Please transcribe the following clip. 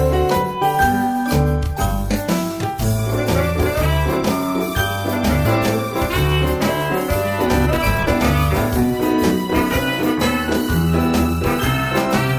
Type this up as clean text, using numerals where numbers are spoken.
(no speech)